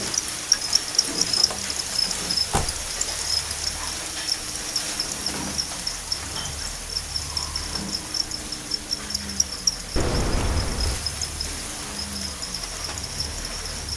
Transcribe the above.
(no speech)